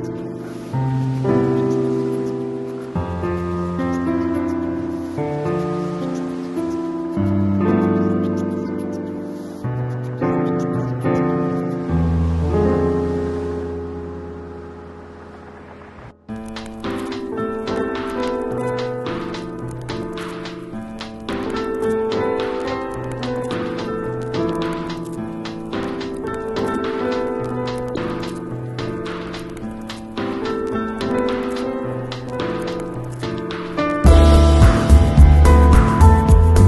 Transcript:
(no speech)